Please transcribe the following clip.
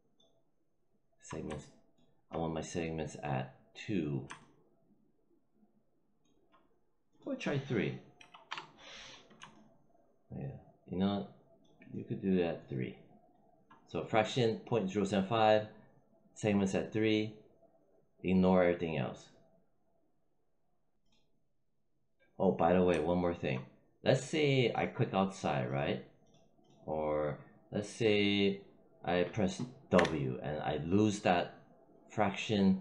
segments. I want my segments at 2. Or try 3. Yeah, you know, you could do that 3. So fraction 0.075, segments at 3, ignore everything else. Oh, by the way, one more thing. Let's say I click outside, right? Or let's say I press W and I lose that fraction